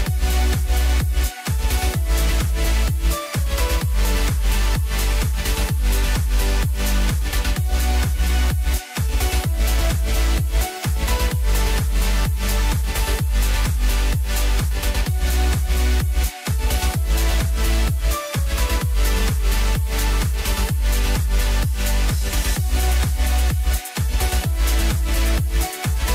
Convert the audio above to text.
(no speech)